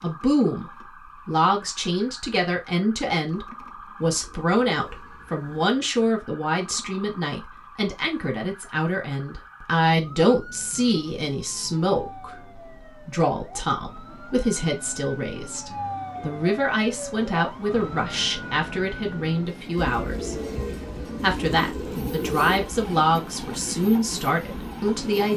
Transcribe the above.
A boom, logs chained together end to end, was thrown out from one shore of the wide stream at night and anchored at its outer end. "I don't see any smoke," drawled Tom, with his head still raised. The river ice went out with a rush after it had rained a few hours. After that, the drives of logs were soon started into the